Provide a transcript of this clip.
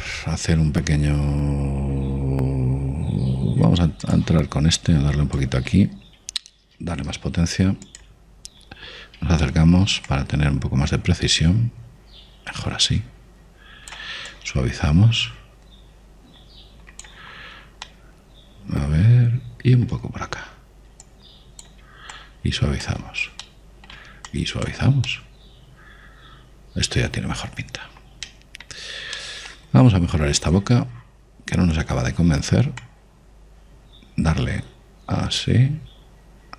hacer un pequeño... Vamos a entrar con este, a darle un poquito aquí, darle más potencia. Nos acercamos para tener un poco más de precisión. Mejor así. Suavizamos. A ver, y un poco por acá. Y suavizamos. Y suavizamos. Esto ya tiene mejor pinta. Vamos a mejorar esta boca, que no nos acaba de convencer. Darle así,